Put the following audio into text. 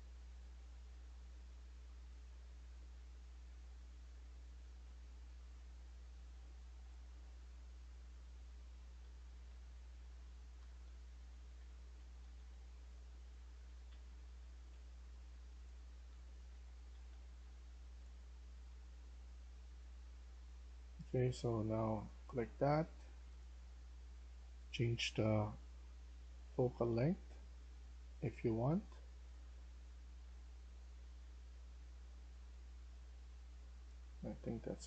Okay, so now click that, change the focal length if you want. I think that's